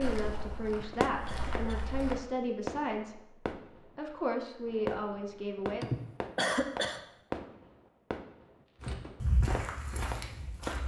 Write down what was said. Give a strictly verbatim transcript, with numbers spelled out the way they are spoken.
enough to furnish that, and have time to study besides. Of course, we always gave away.